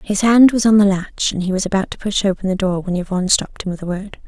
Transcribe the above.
His hand was on the latch, and he was about to push open the door when Yvonne stopped him with a word.